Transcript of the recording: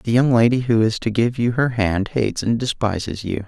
The young lady who is to give you her hand hates and despises you.